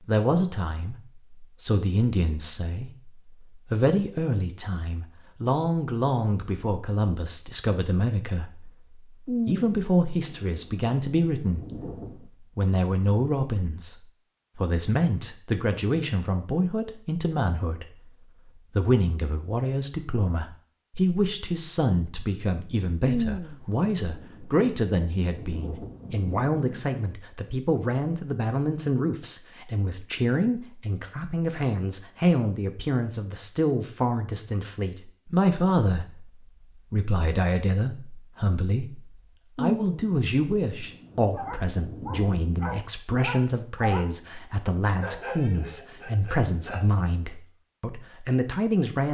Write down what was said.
There was a time, so the Indians say, a very early time, long, long before Columbus discovered America, even before histories began to be written, when there were no robins, for this meant the graduation from boyhood into manhood, the winning of a warrior's diploma. He wished his son to become even better, wiser, greater than he had been. In wild excitement, the people ran to the battlements and roofs, and with cheering and clapping of hands hailed the appearance of the still far distant fleet. "My father," replied Iadilla, humbly, "I will do as you wish." All present joined in expressions of praise at the lad's coolness and presence of mind. And the tidings ran